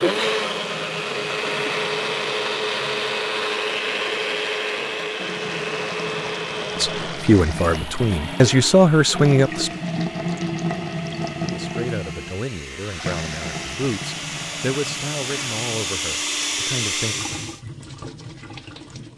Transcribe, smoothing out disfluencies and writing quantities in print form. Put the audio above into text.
Few and far between, as you saw her swinging up the straight out of a delineator in brown American boots, there was style written all over her, the kind of thing